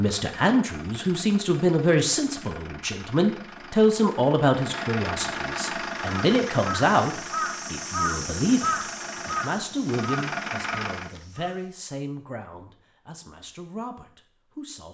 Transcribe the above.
Mr. Andrews, who seems to have been a very sensible old gentleman, tells him all about his curiosities, and then it comes out, if you will believe it, that Master William has been on the very same ground as Master Robert, who saw